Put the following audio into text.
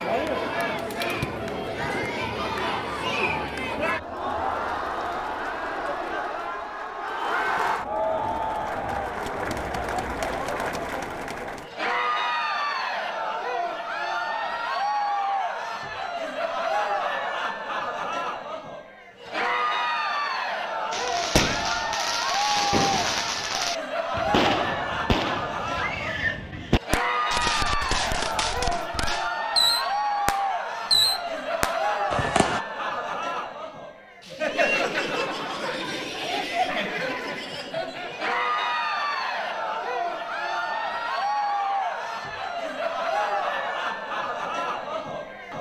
(no speech)